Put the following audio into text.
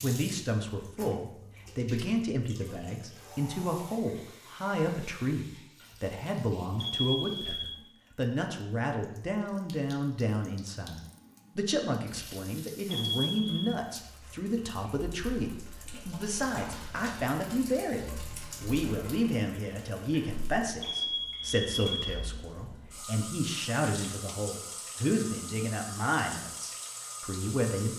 When these stumps were full, they began to empty the bags into a hole high up a tree that had belonged to a woodpecker. The nuts rattled down, down, down inside. The chipmunk explained that it had rained nuts through the top of the tree. "Besides, I found a few berries." "We will leave him here till he confesses," said Silvertail Squirrel, and he shouted into the hole, "Who's been digging up my nuts?" Tree where they had